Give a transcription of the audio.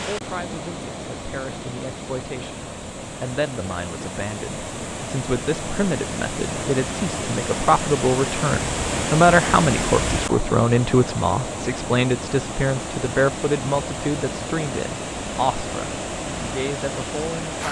Whole tribes of Indians had perished in the exploitation, and then the mine was abandoned, since with this primitive method it had ceased to make a profitable return, no matter how many corpses were thrown into its maw. This explained its disappearance to the barefooted multitude that streamed in, awestruck, to gaze at the hole in the